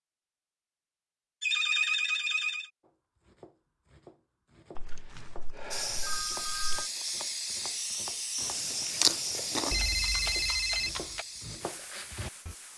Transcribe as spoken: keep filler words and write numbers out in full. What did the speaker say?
(no speech)